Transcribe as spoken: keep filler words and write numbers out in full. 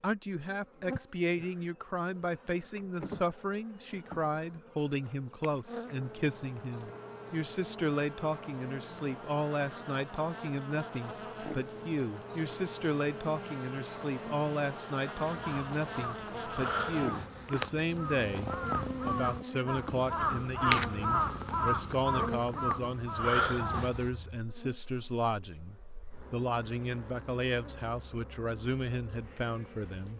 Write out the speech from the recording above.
"Aren't you half expiating your crime by facing the suffering?" she cried, holding him close and kissing him. "Your sister lay talking in her sleep all last night, talking of nothing but you. Your sister lay talking in her sleep all last night, talking of nothing but you." The same day, about seven o'clock in the evening, Raskolnikov was on his way to his mother's and sister's lodging, the lodging in Bakaleyev's house which Razumihin had found for them.